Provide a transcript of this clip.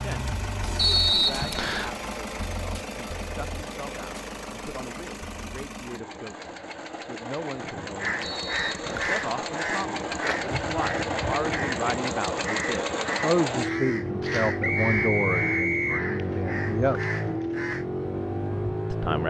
Suppose he seated himself at one door and yep. It's time wrap.